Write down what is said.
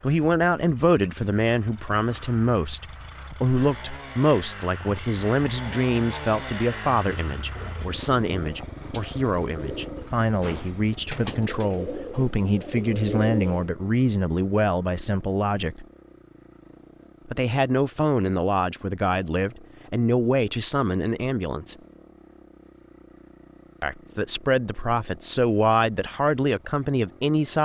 So he went out and voted for the man who promised him most, or who looked most like what his limited dreams felt to be a father image, or son image, or hero image. Finally, he reached for the control, hoping he'd figured his landing orbit reasonably well by simple logic. But they had no phone in the lodge where the guide lived, and no way to summon an ambulance. That spread the profits so wide that hardly a company of any size